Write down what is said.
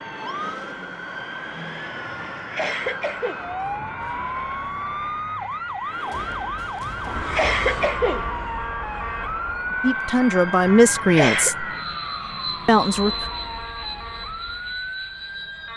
Deep tundra by miscreants. Mountains were